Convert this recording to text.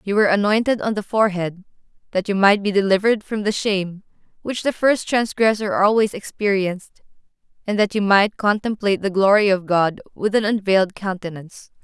You were anointed on the forehead, that you might be delivered from the shame which the first transgressor always experienced, and that you might contemplate the glory of God with an unveiled countenance.